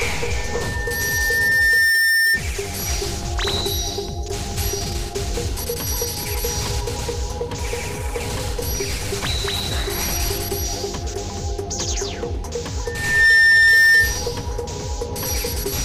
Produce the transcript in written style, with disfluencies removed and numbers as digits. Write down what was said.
(no speech)